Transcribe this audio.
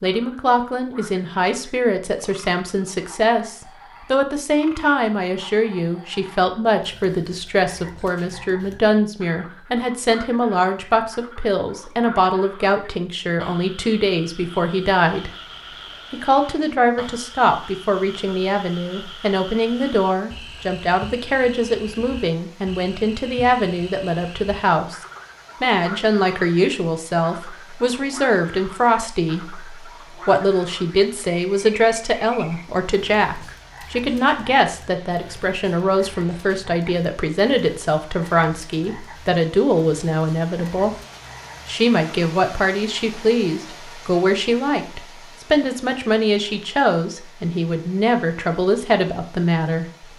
Lady MacLachlan is in high spirits at Sir Sampson's success, though at the same time, I assure you, she felt much for the distress of poor Mr. Dunsmuir, and had sent him a large box of pills and a bottle of gout tincture only 2 days before he died. He called to the driver to stop before reaching the avenue, and opening the door, jumped out of the carriage as it was moving, and went into the avenue that led up to the house. Madge, unlike her usual self, was reserved and frosty. What little she did say was addressed to Ella or to Jack. She could not guess that that expression arose from the first idea that presented itself to Vronsky, that a duel was now inevitable. She might give what parties she pleased, go where she liked, spend as much money as she chose, and he would never trouble his head about the matter.